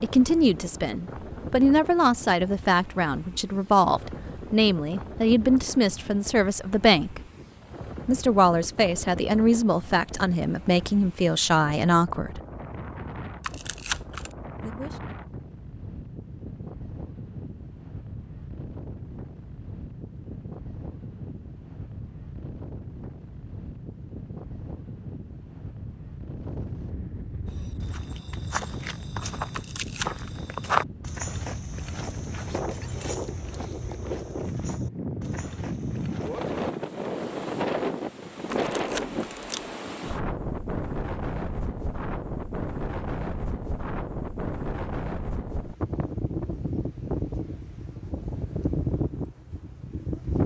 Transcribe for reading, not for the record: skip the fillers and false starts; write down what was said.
It continued to spin, but he never lost sight of the fact round which it revolved, namely, that he had been dismissed from the service of the bank. Mr. Waller's face had the unreasonable effect on him of making him feel shy and awkward.